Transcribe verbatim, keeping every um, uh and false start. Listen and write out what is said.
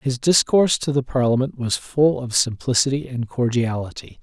His discourse to the Parliament was full of simplicity and cordiality.